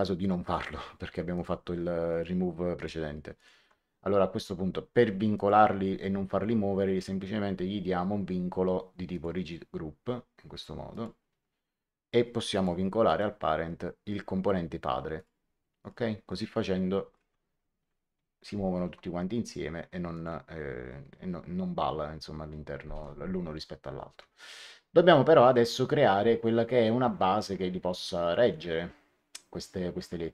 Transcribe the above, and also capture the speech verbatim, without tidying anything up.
caso di non farlo, perché abbiamo fatto il remove precedente. Allora a questo punto, per vincolarli e non farli muovere, semplicemente gli diamo un vincolo di tipo rigid group, in questo modo, e possiamo vincolare al parent il componente padre. Ok? Così facendo si muovono tutti quanti insieme e non, eh, e no, non balla, insomma, all'interno l'uno rispetto all'altro. Dobbiamo però adesso creare quella che è una base che li possa reggere queste, queste